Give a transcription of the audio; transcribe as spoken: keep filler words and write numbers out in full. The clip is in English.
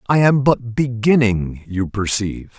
I am but beginning, you perceive.